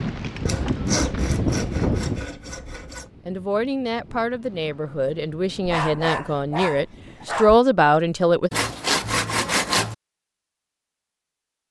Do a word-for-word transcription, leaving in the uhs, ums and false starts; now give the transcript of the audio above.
and avoiding that part of the neighborhood and wishing I had not gone near it, strolled about until it was